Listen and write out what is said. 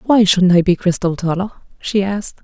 "Why shouldn't I be Crystal Tulla?" she asked.